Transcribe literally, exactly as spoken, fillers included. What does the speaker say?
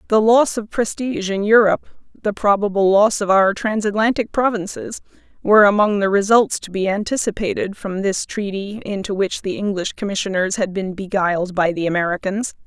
The loss of prestige in Europe, the probable loss of our transatlantic provinces, were among the results to be anticipated from this treaty into which the English commissioners had been beguiled by the Americans.